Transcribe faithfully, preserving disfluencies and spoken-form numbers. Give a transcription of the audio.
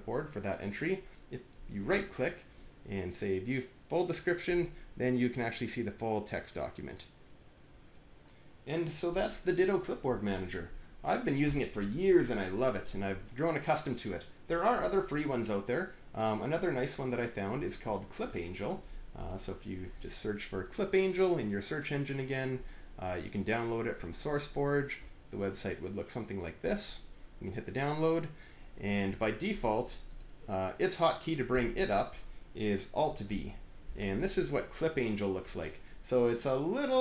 board for that entry. If you right click and say view full description, then you can actually see the full text document. And so that's the Ditto Clipboard Manager. I've been using it for years and I love it, and I've grown accustomed to it. There are other free ones out there. Um, another nice one that I found is called Clip Angel. Uh, so if you just search for Clip Angel in your search engine again, uh, you can download it from SourceForge. The website would look something like this. You can hit the download, and by default, uh, its hotkey to bring it up is Alt V. And this is what Clip Angel looks like. So it's a little